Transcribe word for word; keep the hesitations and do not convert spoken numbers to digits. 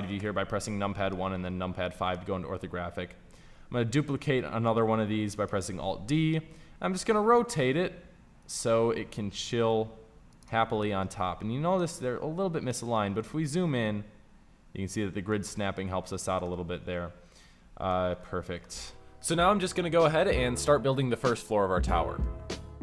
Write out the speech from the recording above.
view here by pressing numpad one and then numpad five to go into orthographic. I'm going to duplicate another one of these by pressing alt D. I'm just going to rotate it so it can chill happily on top. And you notice they're a little bit misaligned, but if we zoom in, you can see that the grid snapping helps us out a little bit there. Uh, perfect. So now I'm just going to go ahead and start building the first floor of our tower.